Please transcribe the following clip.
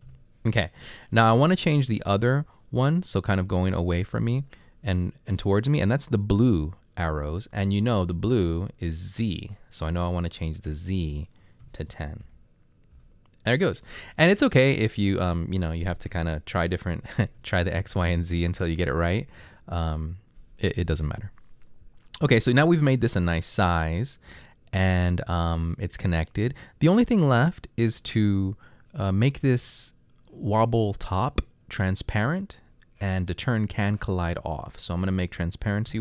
Okay, now I want to change the other one, so kind of going away from me and towards me, and that's the blue arrows, and you know the blue is Z, so I know I want to change the Z to 10. There it goes. And it's okay if you you know, you have to kind of try try the X, Y, and Z until you get it right. It doesn't matter. Okay, so now we've made this a nice size, and it's connected. The only thing left is to make this wobble top transparent and the turn can collide off. So I'm going to make transparency